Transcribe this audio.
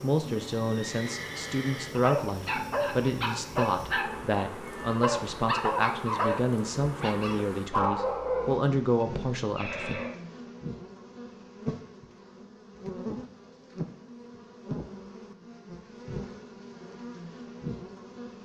Most are still, in a sense, students throughout life, but it is thought that, unless responsible action is begun in some form in the early 20s, will undergo a partial atrophy.